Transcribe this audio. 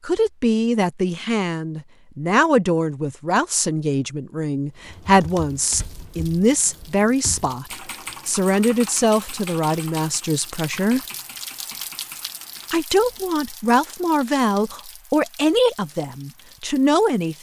Could it be that the hand, now adorned with Ralph's engagement ring, had once, in this very spot, surrendered itself to the riding master's pressure? I don't want Ralph Marvell or any of them to know anything